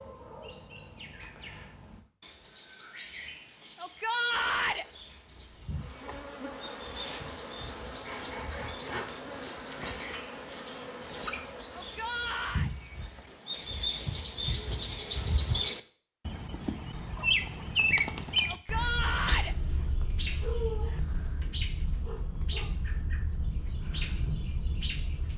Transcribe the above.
Oh, God! Oh, God! Oh, God!